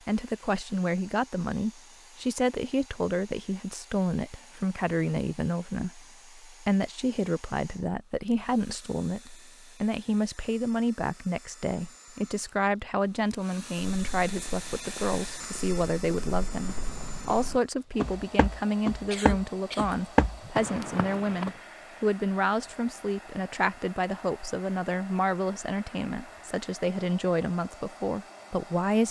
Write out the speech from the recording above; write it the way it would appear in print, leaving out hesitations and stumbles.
and to the question where he got the money, she said that he had told her that he had stolen it from Katerina Ivanovna, and that she had replied to that he hadn't stolen it, and that he must pay the money back next day. It described how a gentleman came and tried his luck with the girls to see whether they would love him. All sorts of people began coming into the room to look on, peasants and their women, who had been roused from sleep and attracted by the hopes of another marvelous entertainment, such as they had enjoyed a month before. "But why is